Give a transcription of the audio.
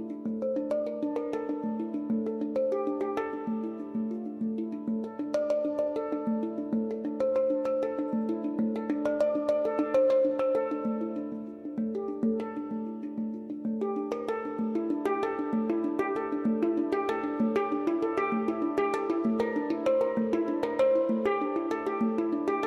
(no speech)